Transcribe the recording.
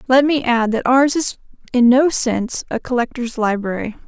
Let me add that ours is in no sense a collector's library.